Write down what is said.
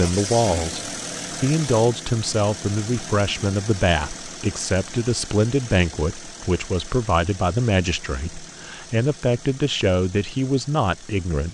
in the walls. He indulged himself in the refreshment of the bath, accepted a splendid banquet, which was provided by the magistrate, and affected to show that he was not ignorant